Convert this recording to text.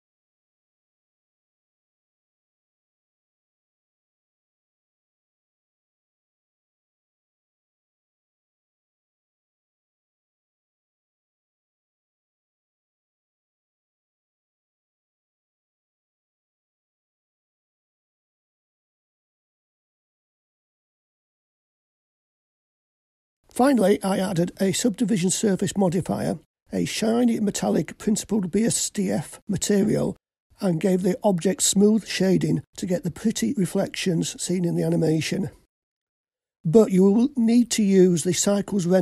Finally, I added a subdivision surface modifier, a shiny metallic principled BSDF material, and gave the object smooth shading to get the pretty reflections seen in the animation. But you will need to use the Cycles